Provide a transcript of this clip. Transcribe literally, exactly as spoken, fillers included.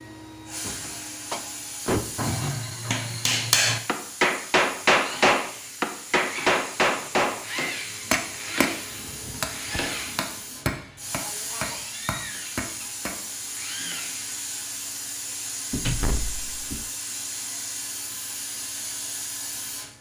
(no speech)